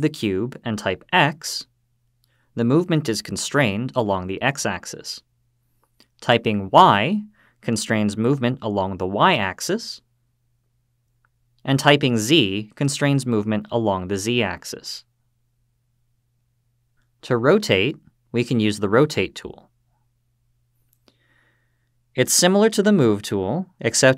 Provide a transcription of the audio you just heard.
the cube and type x, the movement is constrained along the x-axis. Typing y constrains movement along the y-axis, and typing z constrains movement along the z-axis. To rotate, we can use the Rotate tool. It's similar to the Move tool, except